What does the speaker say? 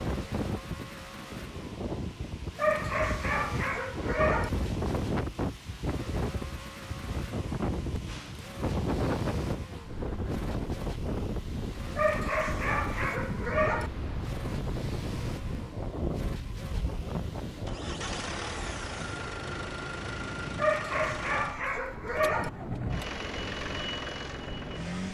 (no speech)